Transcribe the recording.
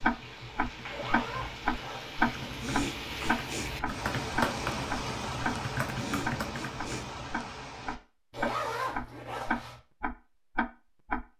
(no speech)